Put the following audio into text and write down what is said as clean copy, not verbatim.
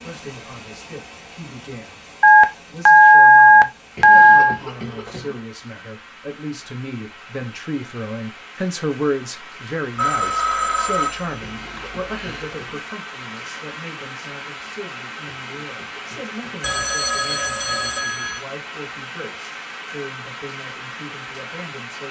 Resting upon his hip, he began. Mrs. Sharman had come upon a more serious matter, at least to me, than tree-throwing, hence her words, "very nice," "so charming," were uttered with a perfunctoriness that made them sound absurdly unreal. He said nothing of his destination either to his wife or to Brace, fearing that they might entreat him to abandon so